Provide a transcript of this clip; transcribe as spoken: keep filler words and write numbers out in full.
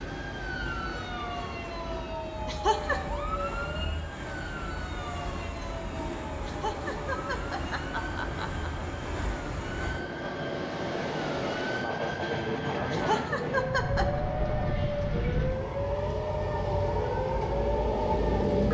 (no speech)